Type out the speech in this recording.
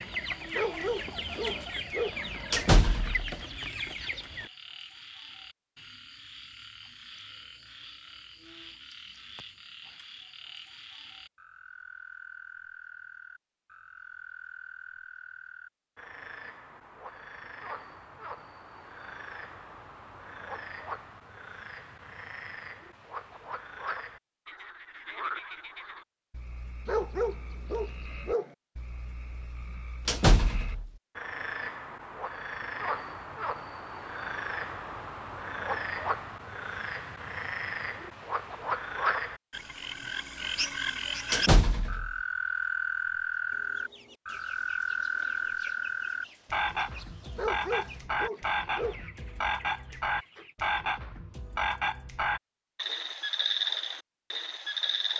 (no speech)